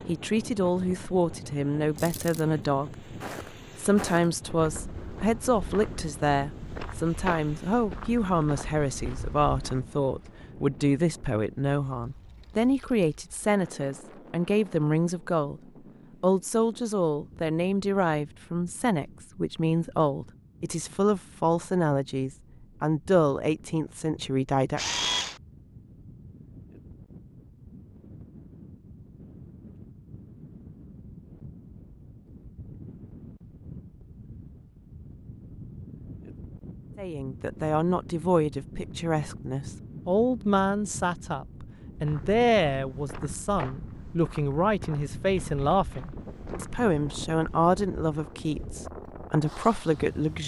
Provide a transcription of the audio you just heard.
He treated all who thwarted him no better than a dog. Sometimes 'twas, "Heads off, lictors there." Sometimes, "Oh, few harmless heresies of art and thought would do this poet no harm." Then he created senators and gave them rings of gold. Old soldiers all, their name derived from senex, which means old. It is full of false analogies and dull 18th century didactics. Saying that they are not devoid of picturesqueness. Old man sat up, and there was the sun, looking right in his face and laughing. His poems show an ardent love of Keats and a profligate luxuriance.